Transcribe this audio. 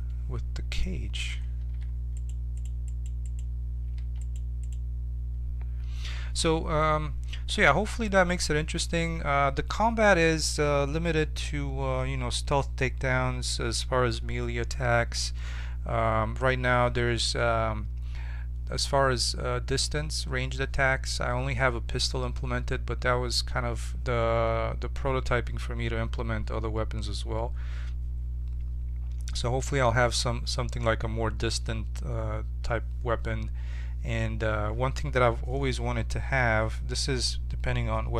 with the cage. So yeah, hopefully that makes it interesting. The combat is limited to you know, stealth takedowns as far as melee attacks. Right now there's as far as distance ranged attacks, I only have a pistol implemented, but that was kind of the prototyping for me to implement other weapons as well. So hopefully I'll have something like a more distant type weapon. And one thing that I've always wanted to have, this is depending on what